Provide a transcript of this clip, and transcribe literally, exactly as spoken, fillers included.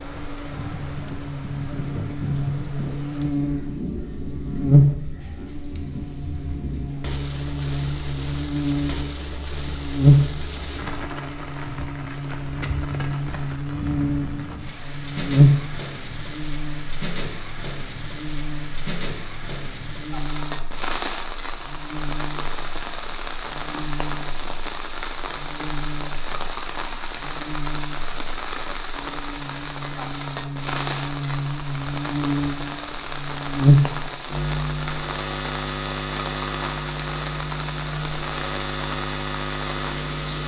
(no speech)